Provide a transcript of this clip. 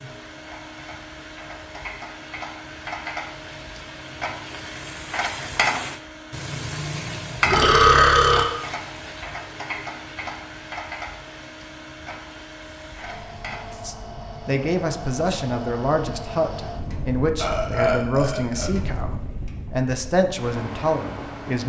They gave us possession of their largest hut, in which they had been roasting a sea cow, and the stench was intolerable.